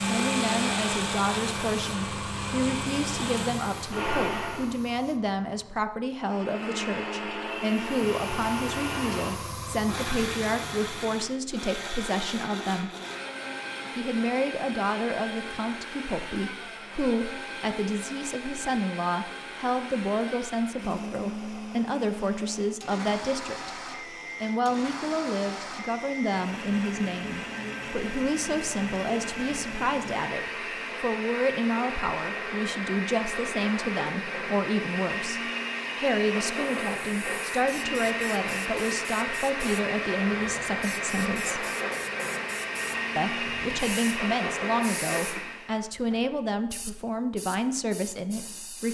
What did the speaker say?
many men as his daughter's portion. He refused to give them up to the Pope, who demanded them as property held of the Church, and who, upon his refusal, sent the Patriarch with forces to take possession of them. He had married a daughter of the Count Hippopi, who, at the decease of his son-in-law, held the Borgo San Sepolcro and other fortresses of that district, and while Niccolo lived, governed them in his name. But who is so simple as to be surprised at it? For were it in our power, we should do just the same to them, or even worse. Harry, the schooner captain, started to write the letter, but was stopped by Peter at the end of his second sentence, which had been commenced long ago, as to enable them to perform divine service in it,